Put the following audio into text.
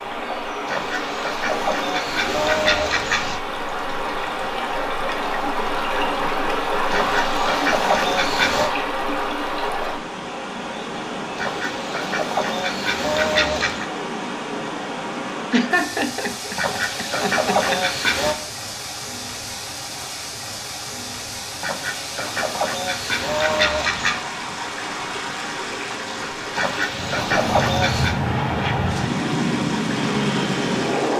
(no speech)